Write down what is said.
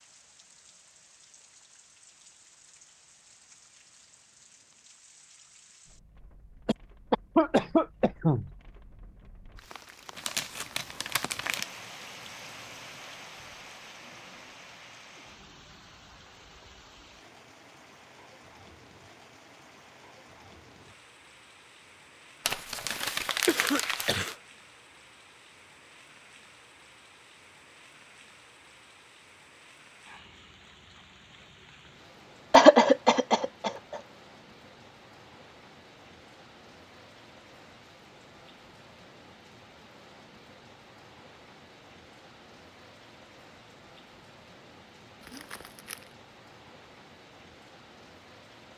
(no speech)